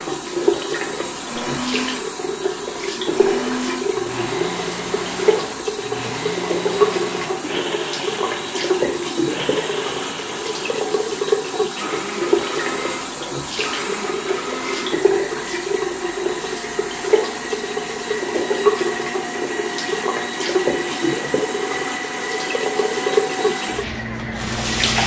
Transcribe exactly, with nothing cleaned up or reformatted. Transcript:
(no speech)